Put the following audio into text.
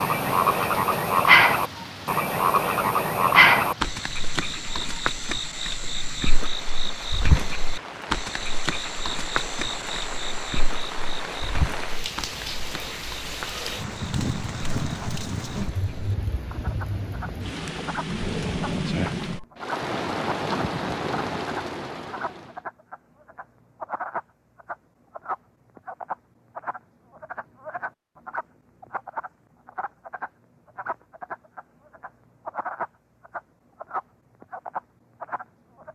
(no speech)